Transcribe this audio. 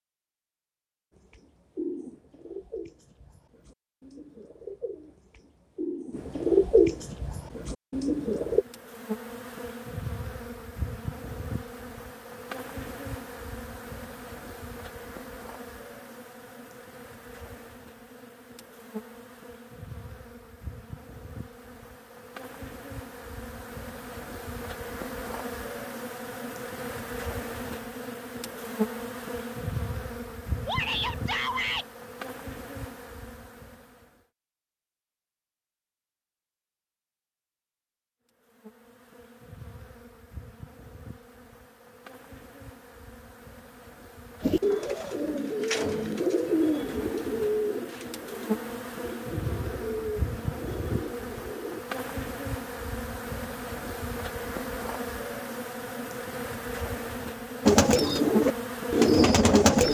(no speech)